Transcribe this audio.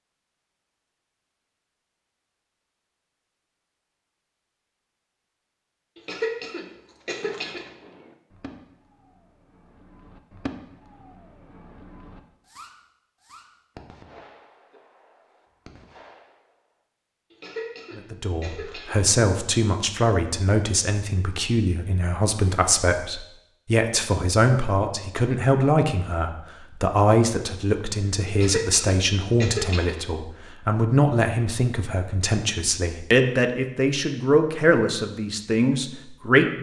At the door, herself too much flurried to notice anything peculiar in her husband's aspect. Yet, for his own part, he couldn't help liking her. The eyes that had looked into his at the station haunted him a little, and would not let him think of her contemptuously. That if they should grow careless of these things, great